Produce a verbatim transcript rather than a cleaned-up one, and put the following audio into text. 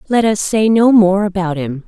Let us say no more about him.